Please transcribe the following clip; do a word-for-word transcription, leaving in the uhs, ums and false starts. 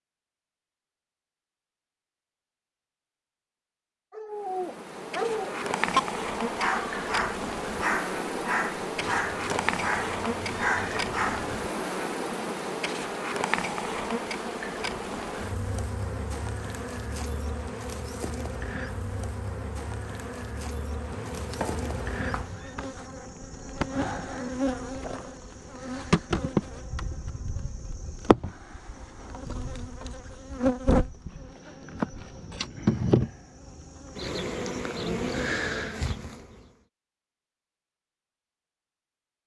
(no speech)